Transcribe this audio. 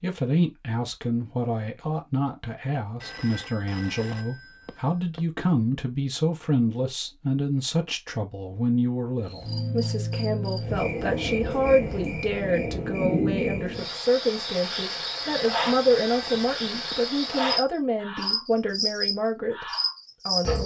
"If it ain't askin' what I ought not to ask, Mr. Angelo, how did you come to be so friendless and in such trouble when you were little?" Mrs. Campbell felt that she hardly dared to go away under such circumstances. "That is mother and Uncle Martin, but who can the other man be?" wondered Mary Margaret. Aunt